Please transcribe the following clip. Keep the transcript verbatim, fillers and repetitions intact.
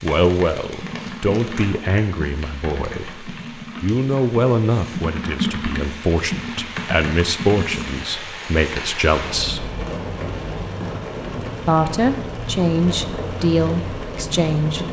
Well, well, don't be angry, my boy. You know well enough what it is to be unfortunate, and misfortunes make us jealous. Barter, change, deal, exchange.